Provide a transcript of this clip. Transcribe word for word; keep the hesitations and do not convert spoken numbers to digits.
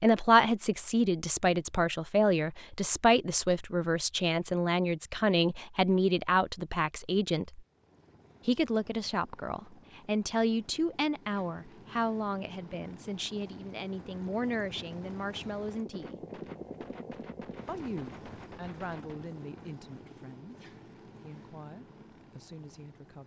and the plot had succeeded despite its partial failure, despite the swift reverse chance and Lanyard's cunning had meted out to the Pax agent. He could look at a shopgirl and tell you to an hour how long it had been since she had eaten anything more nourishing than marshmallows and tea. "Are you and Randall Linley intimate friends?" he inquired, as soon as he had recovered.